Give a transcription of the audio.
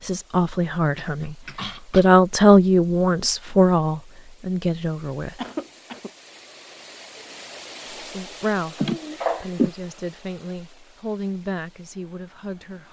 This is awfully hard, honey. But I'll tell you once for all and get it over with. Ralph, Penny protested faintly, holding back as he would have hugged her